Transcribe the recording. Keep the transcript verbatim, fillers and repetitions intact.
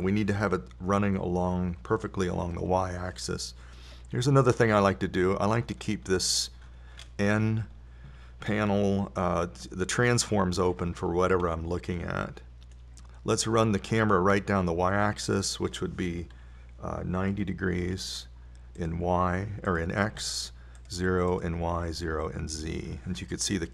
We need to have it running along perfectly along the y-axis. Here's another thing I like to do. I like to keep this N panel, uh, the transforms open for whatever I'm looking at. Let's run the camera right down the y-axis, which would be uh, ninety degrees in y, or in x, zero in y, zero in z. And you could see the